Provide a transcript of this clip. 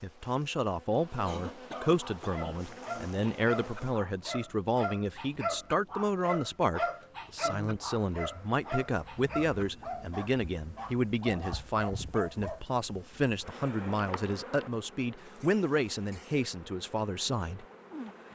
If Tom shut off all power, coasted for a moment, and then ere the propeller had ceased revolving, if he could start the motor on the spark, the silent cylinders might pick up with the others and begin again. He would begin his final spurt and if possible finish the 100 miles at his utmost speed, win the race and then hasten to his father's side.